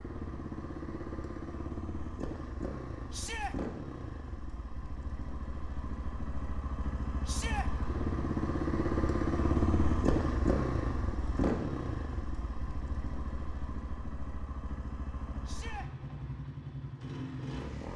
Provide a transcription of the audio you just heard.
(no speech)